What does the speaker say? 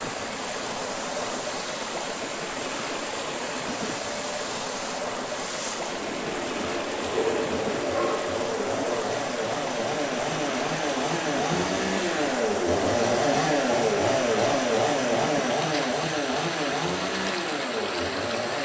(no speech)